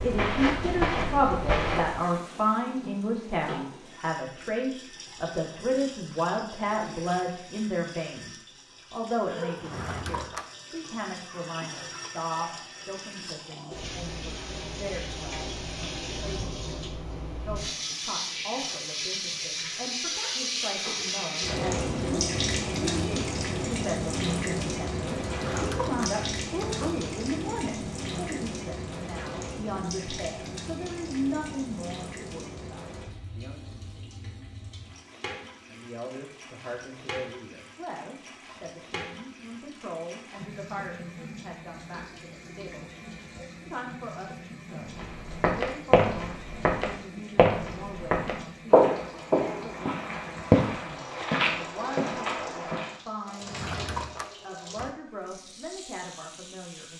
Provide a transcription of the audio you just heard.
It is considered probable that our fine English tabbies have a trace of the British wildcat blood in their veins, although it may be obscure. These hammocks rely on soft, silken cushions and look very well. So Tot also looked interested and forgot his crisis known as he said, looking at him, "Come on up so early in the morning." On your bed, so there is nothing more to worry about. The youngest and the eldest to hearken to their leader. Well, said the king, in control, and the fire engines had gone back to the stable. Time for us to go. Waiting for us to do this more way. The wild cat was fine, of larger growth than the catavar familiar in